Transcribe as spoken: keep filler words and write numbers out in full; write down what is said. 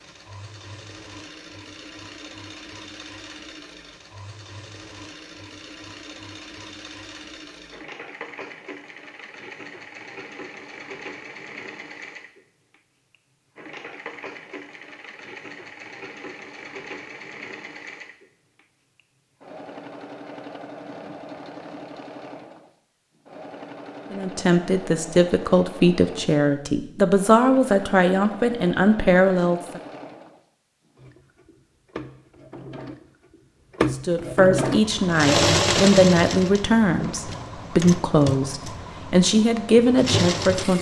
Attempted this difficult feat of charity. The bazaar was a triumphant and unparalleled stood first each night in the nightly returns been closed, and she had given a check for twenty